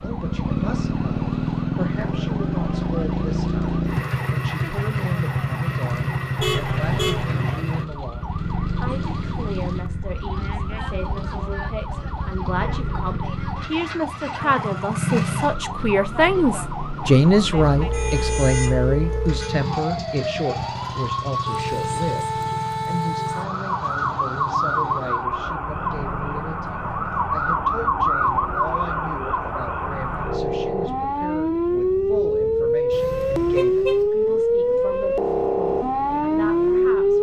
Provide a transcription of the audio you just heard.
Oh, but you must mind. Perhaps she will not spread this time. And she put her hand upon his arm, and laughing came in the line. I declare, Mr. Eames, said Mrs. Lupex, I'm glad you've come. Here's Mr. Cadder does say such queer things. Jane is right, exclaimed Mary, whose temper, if short, was also short-lived, and whose kindly heart fully settled right as she looked at me at a time. I had told Jane all I knew about Granby, so she was prepared with full information and gave it.